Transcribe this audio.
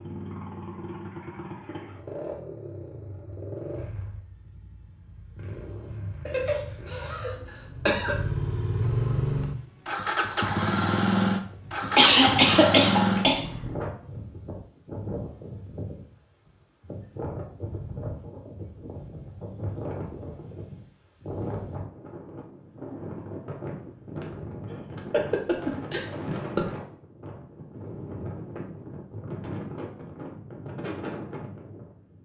(no speech)